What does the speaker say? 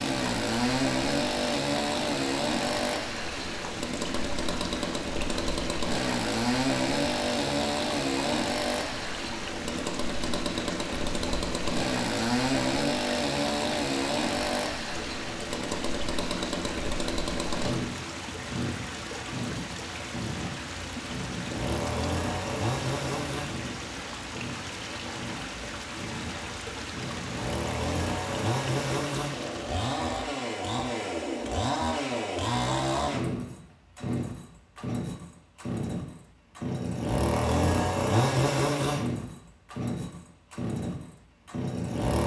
(no speech)